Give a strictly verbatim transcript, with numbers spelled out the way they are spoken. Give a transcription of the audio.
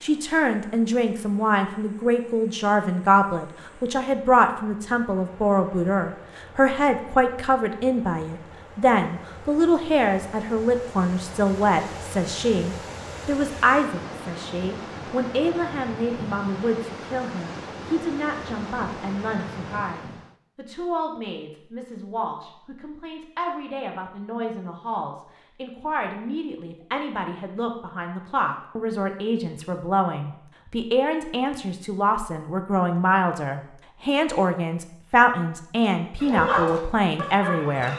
She turned and drank some wine from the great gold jarvan goblet which I had brought from the temple of Borobudur, her head quite covered in by it. Then, the little hairs at her lip corners still wet, says she. There was Isaac, says she. When Abraham laid him on the wood to kill him, he did not jump up and run to hide. The two old maids, Missus Walsh, who complained every day about the noise in the halls, inquired immediately if anybody had looked behind the clock the resort agents were blowing. The errand answers to Lawson were growing milder. Hand organs, fountains, and pinochle were playing everywhere.